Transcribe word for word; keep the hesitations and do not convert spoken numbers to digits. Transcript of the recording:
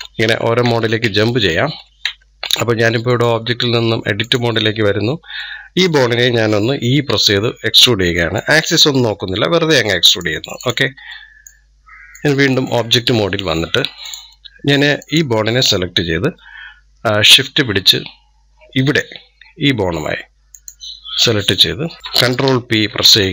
ഇങ്ങനെ ഓരോ മോഡിലേക്ക് ജമ്പ് ചെയ്യാം. അപ്പോൾ ഞാനിപ്പോൾ ഇവിടെ ഓബ്ജക്റ്റിൽ നിന്നും എഡിറ്റ് മോഡിലേക്ക് വരുന്നു. ഈ ബോണിനെ ഞാനൊന്ന് ഈ പ്രസ് ചെയ്ത് എക്സ്ട്രൂഡ് ചെയ്യുകയാണ്. ആക്സിസ് ഒന്നും നോക്കുന്നില്ല, വെറുതെ അങ്ങ് എക്സ്ട്രൂഡ് ചെയ്യുന്നു. ഓക്കെ, ഞാൻ വീണ്ടും ഓബ്ജക്റ്റ് മോഡിൽ വന്നിട്ട് ഞാൻ ഈ ബോണിനെ സെലക്ട് ചെയ്ത് ഷിഫ്റ്റ് പിടിച്ച് ഇവിടെ ഈ ബോണുമായി സെലക്ട് ചെയ്ത് കൺട്രോൾ പി പ്രസ് ചെയ്യുക.